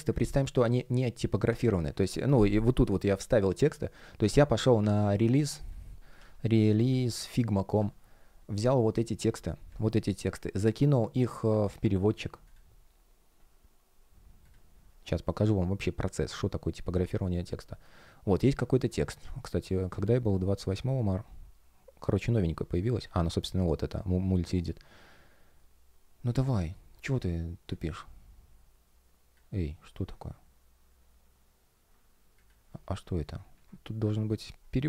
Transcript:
Представим, что они не типографированы. То есть, ну, и вот тут вот я вставил тексты. То есть я пошел на релиз figma.com, взял вот эти тексты, закинул их в переводчик. Сейчас покажу вам вообще процесс, что такое типографирование текста. Вот, есть какой-то текст. Кстати, когда я был 28 марта, короче, новенькое появилось. Ну, собственно, вот это, мультиэдит. Ну, давай, чего ты тупишь? Эй, что такое? А что это? Тут должен быть перевод.